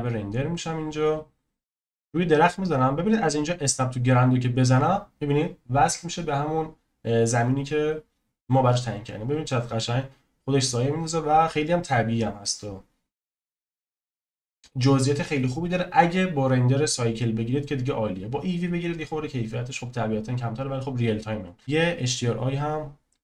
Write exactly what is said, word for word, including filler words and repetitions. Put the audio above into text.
رندر میشم اینجا روی درخت میزنم. ببینید از اینجا استپ تو گرندو که بزنم ببینید وصل میشه به همون زمینی که ما براش تعیین کردیم. ببینید چقدر قشنگ خودش سایه میندازه و خیلی هم طبیعی هم هست و جزئیات خیلی خوبی داره. اگه با رندر سایکل بگیرید که دیگه عالیه، با ایوی بگیرید یه خورده کیفیتش خب طبیعتا کمتره ولی خب ریل تایمه. یه اچ دی ار آی هم